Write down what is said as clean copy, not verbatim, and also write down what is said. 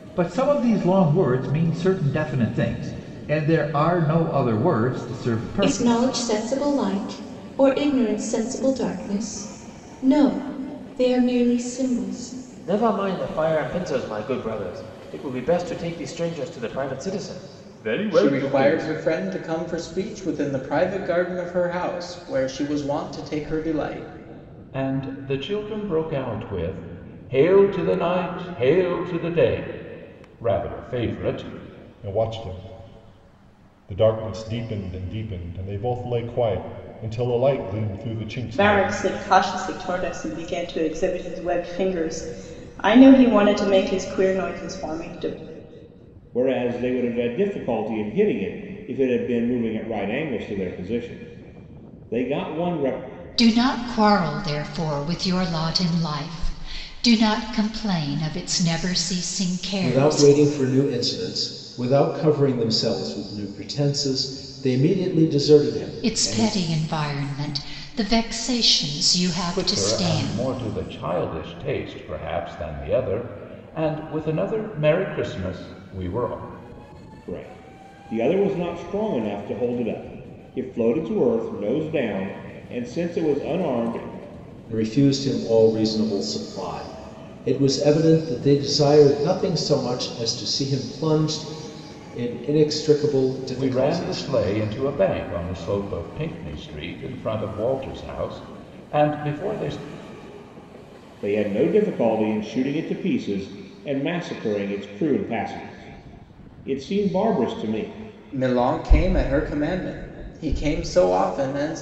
But some of these long words mean certain definite things, and there are no other words to serve the purpose. Is knowledge sensible light, or ignorance sensible darkness? No, they are merely symbols. Never mind the fire and pincers, my good brothers. It will be best to take these strangers to the private citizen. Very well. She required her friend to come for speech within the private garden of her house, where she was wont to take her delight. And the children broke out with, "Hail to the night, hail to the day," rather a favorite, and watched him. The darkness deepened and deepened, and they both lay quiet until a light gleamed through the chinks. Varric slipped cautiously toward us and began to exhibit his webbed fingers. I knew he wanted to make his queer noises for me, whereas they would have had difficulty in hitting it if it had been moving at right angles to their position. They got one rep. Do not quarrel, therefore, with your lot in life. Do not complain of its never-ceasing cares. Without waiting for new incidents, without covering themselves with new pretenses, they immediately deserted him. Its petty environment, the vexations you have to stand. And more to the childish taste, perhaps, than the other, and with another Merry Christmas, we were off. Right. The other was not strong enough to hold it up. It floated to earth, nose down, and since it was unarmed, refused him all reasonable supply. It was evident that they desired nothing so much as to see him plunged in inextricable difficulties. We ran the sleigh into a bank on the slope of Pinckney Street in front of Walter's house, and before they had no difficulty in shooting it to pieces and massacring its crew and passengers. It seemed barbarous to me. Milon came at her commandment. He came so often and